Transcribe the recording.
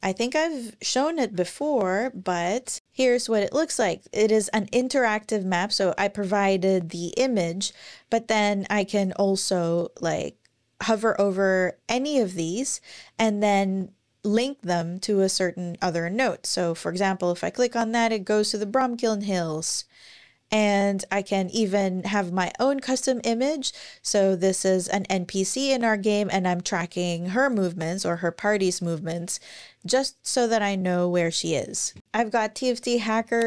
I think I've shown it before, but here's what it looks like. It is an interactive map. So I provided the image, but then I can also like hover over any of these and then link them to a certain other note. So for example, if I click on that, it goes to the Bromkiln Hills. And I can even have my own custom image. So this is an NPC in our game and I'm tracking her movements or her party's movements just so that I know where she is. I've got TFT Hacker